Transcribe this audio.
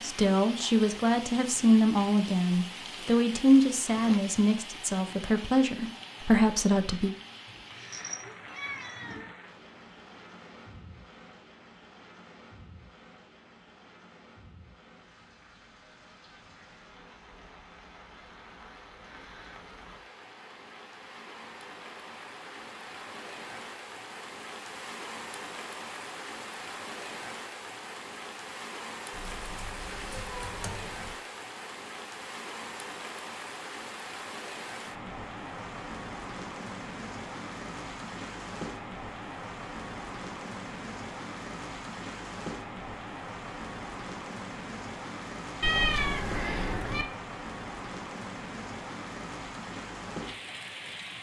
Still, she was glad to have seen them all again, though a tinge of sadness mixed itself with her pleasure. Perhaps it ought to be.